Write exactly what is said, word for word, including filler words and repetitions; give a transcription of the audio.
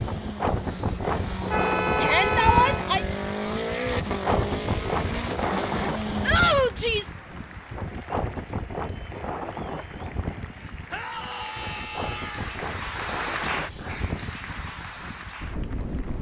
And that one, I... Oh, jeez!